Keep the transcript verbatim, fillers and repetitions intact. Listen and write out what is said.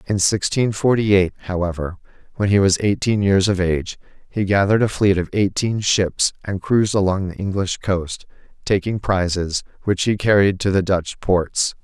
In sixteen forty-eight, however, when he was eighteen years of age, he gathered a fleet of eighteen ships and cruised along the English coast, taking prizes which he carried to the Dutch ports.